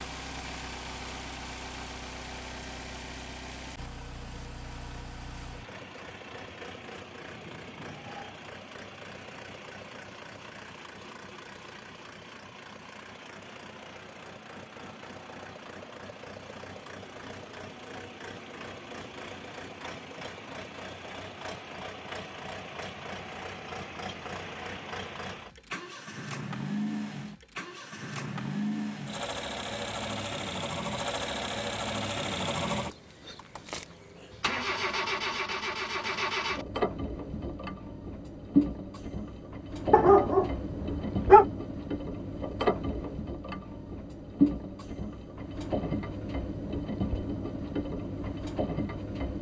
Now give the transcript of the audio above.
(no speech)